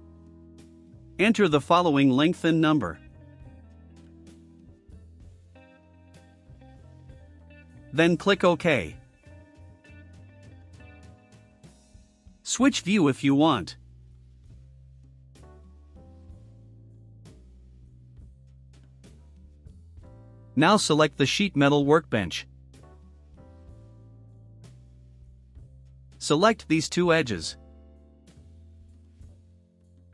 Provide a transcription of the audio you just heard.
Enter the following length and number. Then click OK. Switch view if you want. Now select the sheet metal workbench. Select these two edges.